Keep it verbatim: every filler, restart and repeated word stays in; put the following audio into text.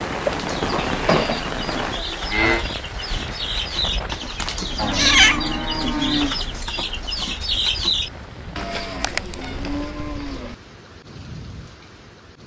(no speech)